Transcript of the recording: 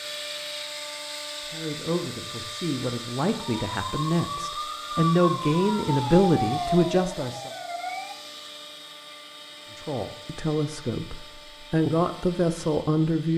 carried over to foresee what is likely to happen next, and no gain in ability to adjust ourselves. Control the telescope and got the vessel under view.